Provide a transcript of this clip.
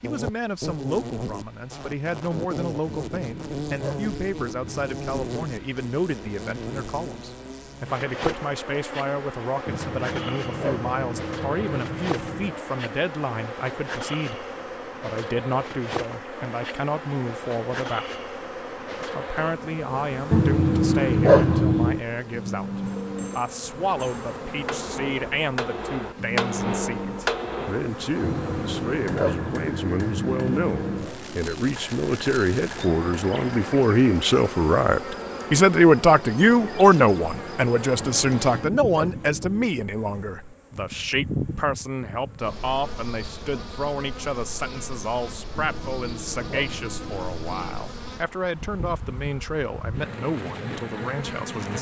He was a man of some local prominence, but he had no more than a local fame, and few papers outside of California even noted the event in their columns. If I had equipped my space flyer with a rocket so that I could move a few miles, or even a few feet from the deadline, I could proceed. But I did not do so, and I cannot move forward or back. Apparently, I am doomed to stay here until my air gives out. I swallowed the peach seed and the 2 damson seeds. Then, too, his fame as a plainsman was well known, and it reached military headquarters long before he himself arrived. He said that he would talk to you or no one, and would just as soon talk to no one as to me any longer. The sheep person helped her off, and they stood throwing each other's sentences all spratful and sagacious for a while. After I had turned off the main trail, I met no one until the ranch house was in